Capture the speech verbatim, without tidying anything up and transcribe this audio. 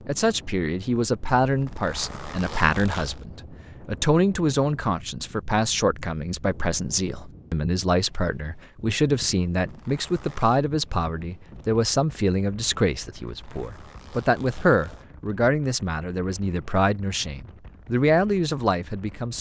At such period, he was a patterned parson and a patterned husband, atoning to his own conscience for past shortcomings by present zeal. Him and his life's partner, we should have seen that, mixed with the pride of his poverty, there was some feeling of disgrace that he was poor, but that with her, regarding this matter, there was neither pride nor shame. The realities of life had become